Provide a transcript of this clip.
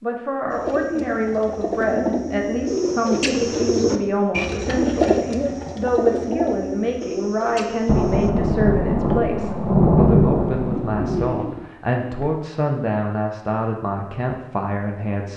But for our ordinary loaf of bread, at least some taste seems to be almost essential, though with skill in the making, rye can be made to serve in its place. Mother opened with my salt, and towards sundown I started my campfire and had